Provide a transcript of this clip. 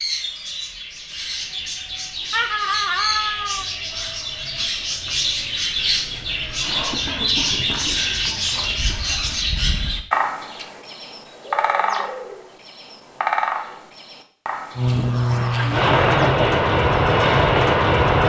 (no speech)